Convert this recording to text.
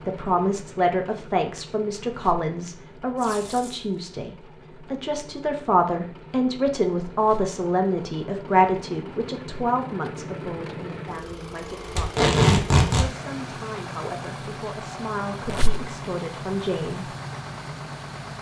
The promised letter of thanks from Mr. Collins arrived on Tuesday, addressed to their father, and written with all the solemnity of gratitude which a 12 months' abode in the family might have brought. It was some time, however, before a smile could be extorted from Jane.